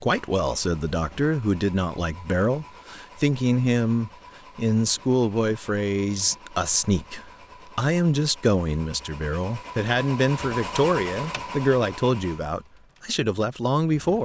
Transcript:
"Quite well," said the doctor, who did not like Beryl, thinking him, in schoolboy phrase, a sneak. "I am just going, Mr. Beryl. If it hadn't been for Victoria, the girl I told you about, I should have left long before."